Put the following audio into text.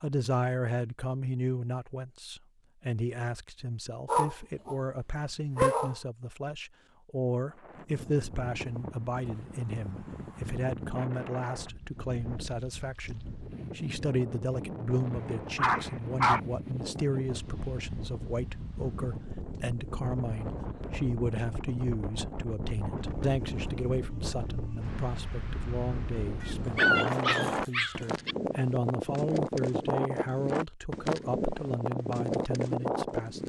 A desire had come he knew not whence, and he asked himself if it were a passing weakness of the flesh, or if this passion abided in him, if it had come at last to claim satisfaction. She studied the delicate bloom of their cheeks and wondered what mysterious proportions of white, ochre, and carmine she would have to use to obtain it. She was anxious to get away from Sutton, and the prospect of long days spent alone pleased her. And on the following Thursday, Harold took her up to London by the 10 minutes past